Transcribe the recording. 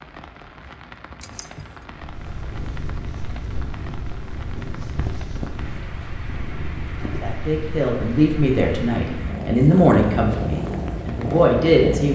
That big hill and leave me there tonight, and in the morning come for me." And the boy did as he